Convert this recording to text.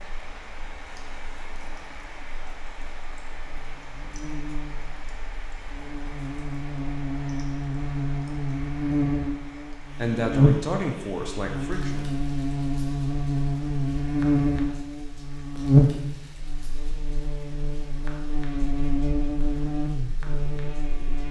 And that retarding force, like friction.